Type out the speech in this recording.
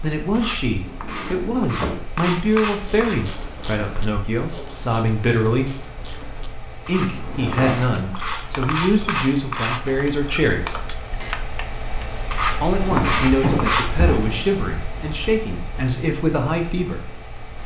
Then it was she! It was! My dear little Fairy!" cried out Pinocchio, sobbing bitterly. Ink he had none, so he used the juice of blackberries or cherries. All at once he noticed that Geppetto was shivering and shaking as if with a high fever.